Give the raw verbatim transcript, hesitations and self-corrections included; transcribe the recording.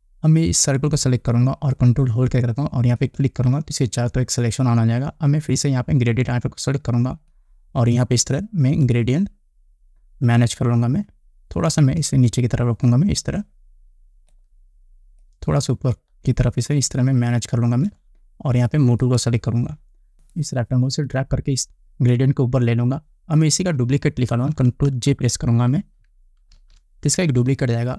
अब मैं इस सर्कल को सेलेक्ट करूँगा और कंट्रोल होल्ड करके रखूँगा और यहाँ पे क्लिक करूँगा तो इसके चारों तो एक सिलेक्शन आना जाएगा। अब मैं फिर से यहाँ पे ग्रेडियंट यहाँ पे सेलेक्ट करूँगा और यहाँ पे इस तरह मैं ग्रेडियंट मैनेज कर लूँगा। मैं थोड़ा सा मैं इसे नीचे की तरफ रखूँगा, मैं इस तरह थोड़ा सा ऊपर की तरफ इसे इस तरह मैं मैनेज कर लूँगा मैं और यहाँ पे मूव टूल को सेलेक्ट करूँगा। इस रेक्टेंगल से ड्रैग करके इस ग्रेडियंट को ऊपर ले लूँगा। अब मैं इसी का डुप्लीकेट लिखा लूँगा, कंट्रोल जे प्रेस करूँगा मैं, इसका एक डुप्लीकेट जाएगा।